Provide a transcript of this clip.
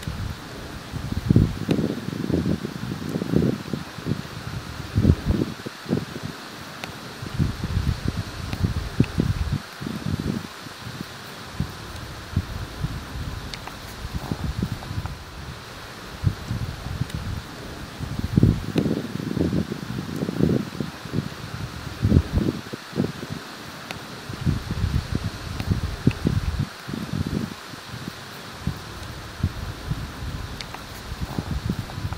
(no speech)